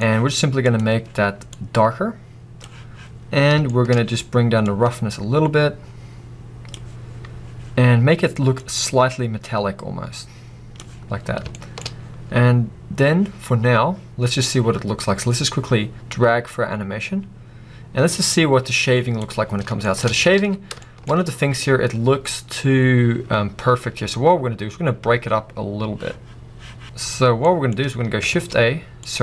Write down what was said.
And we're just simply going to make that darker. And we're going to just bring down the roughness a little bit and make it look slightly metallic almost, like that. And then for now, let's just see what it looks like. So let's just quickly drag for animation. And let's just see what the shaving looks like when it comes out. So the shaving, one of the things here, it looks too perfect here. So what we're going to do is we're going to break it up a little bit. So what we're going to do is we're going to go Shift A,